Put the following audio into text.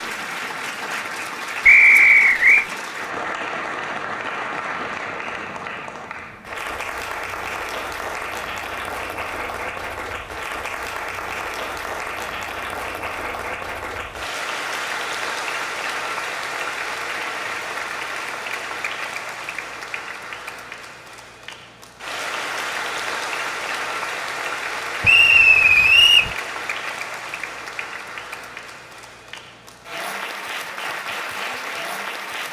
(no speech)